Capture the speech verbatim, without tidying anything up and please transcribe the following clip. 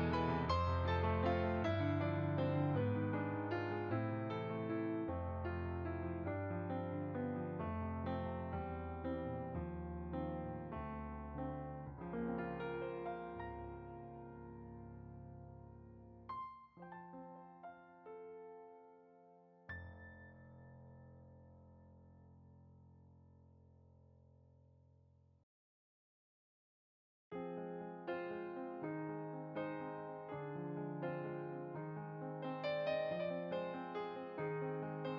(no speech)